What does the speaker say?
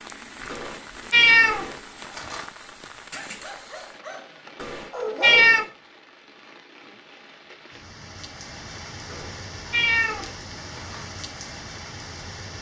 (no speech)